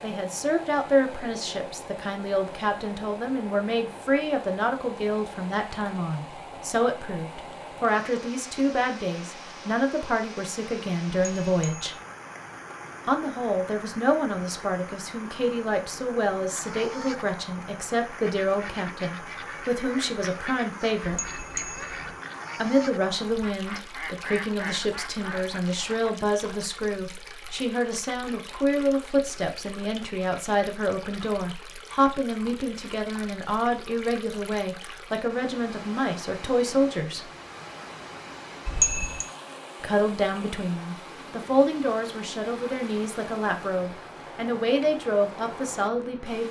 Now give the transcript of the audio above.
They had served out their apprenticeships, the kindly old captain told them, and were made free of the nautical guild from that time on. So it proved, for after these 2 bad days, none of the party were sick again during the voyage. On the whole, there was no one on the Spartacus whom Katie liked so well as sedate little Gretchen, except the dear old captain, with whom she was a prime favorite. Amid the rush of the wind, the creaking of the ship's timbers, and the shrill buzz of the screw, she heard a sound of queer little footsteps in the entry outside of her open door, hopping and leaping together in an odd, irregular way, like a regiment of mice or toy soldiers. Cuddled down between them, the folding doors were shut over their knees like a lap robe, and away they drove up the solidly paved